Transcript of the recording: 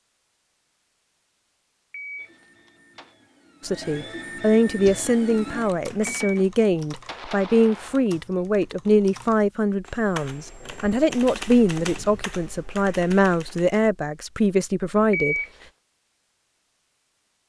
owing to the ascending power it necessarily gained by being freed from a weight of nearly 500 pounds, and had it not been that its occupants applied their mouths to the airbags previously provided,